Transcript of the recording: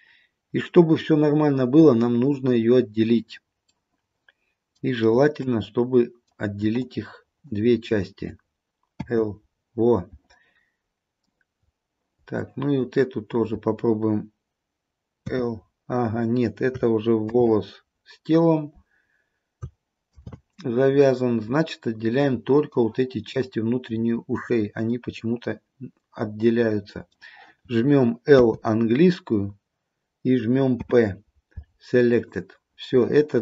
И чтобы все нормально было, нам нужно ее отделить. И желательно, чтобы отделить их две части. L. Во. Так, ну и вот эту тоже попробуем. L. Ага, нет, это уже волос с телом завязан. Значит, отделяем только вот эти части внутренних ушей. Они почему-то отделяются. Жмем L английскую и жмем P. Selected. Все, это